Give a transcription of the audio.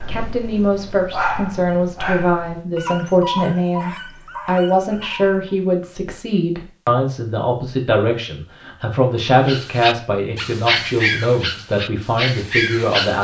Captain Nemo's first concern was to revive this unfortunate man. I wasn't sure he would succeed. In the opposite direction, and from the shadows cast by equinoctial gnomes that we find the figure of the